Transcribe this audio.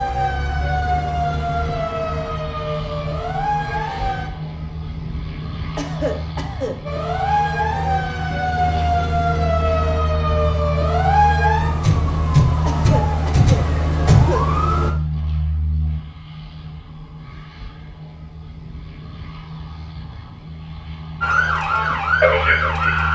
Kami siap, Kami.